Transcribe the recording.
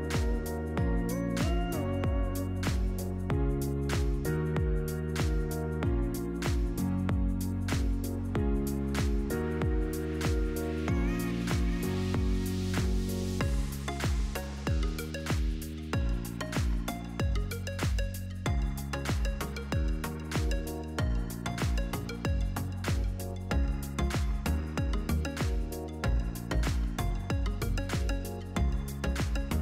(no speech)